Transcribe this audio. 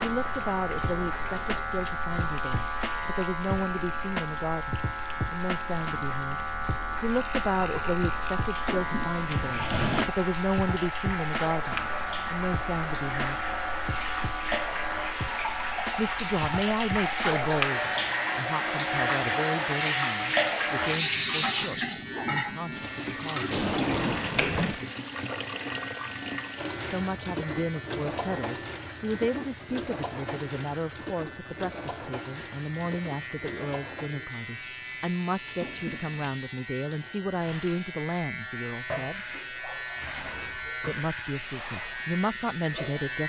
He looked about as though he expected still to find her there, but there was no one to be seen in the garden, and no sound to be heard. He looked about as though he expected still to find her there, but there was no one to be seen in the garden, and no sound to be heard. "Mr. John, may I make so bold?" And Hopkins held out a very dirty hand, which Earnshaw forsook, unconscious of the horrors of his position. So much having been, as it were, settled, he was able to speak of his visit as a matter of course at the breakfast table on the morning after the Earl's dinner party. "I must get you to come round with me, Dale, and see what I am doing to the lands," the Earl said. "It must be a secret. You must not mention it. It